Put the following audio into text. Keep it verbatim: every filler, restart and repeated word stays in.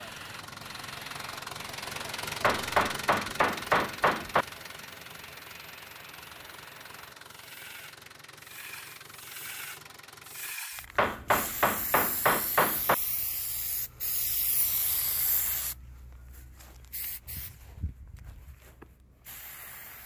(no speech)